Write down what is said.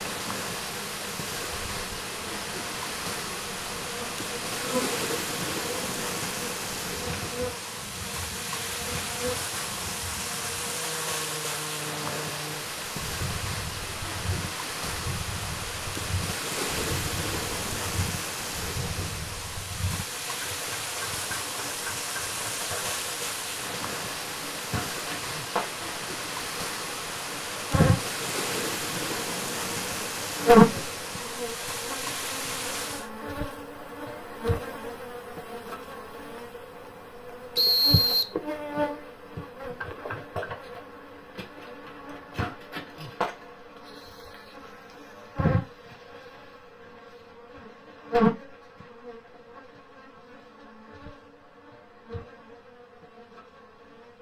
(no speech)